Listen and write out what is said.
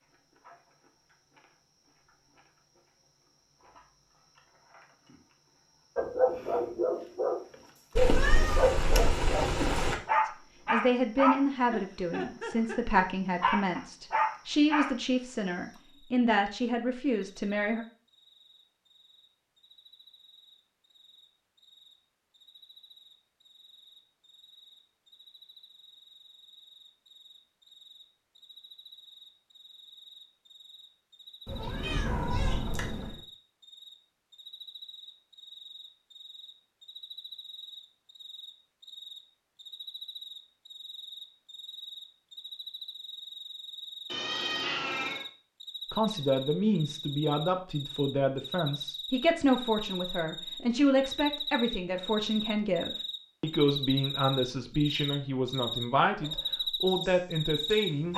As they had been in the habit of doing since the packing had commenced. She was the chief sinner, in that she had refused to marry her. Consider the means to be adopted for their defense. He gets no fortune with her, and she will expect everything that fortune can give. Because being under suspicion he was not invited, or that entertaining